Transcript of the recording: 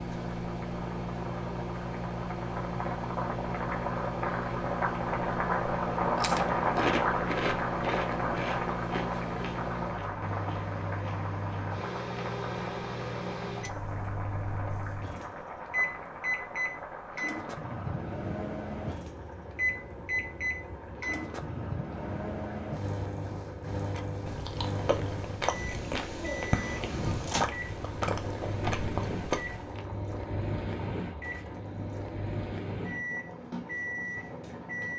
(no speech)